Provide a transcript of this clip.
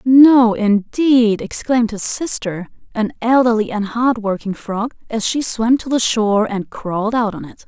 "No, indeed," exclaimed his sister, an elderly and hard-working frog, as she swam to the shore and crawled out on it.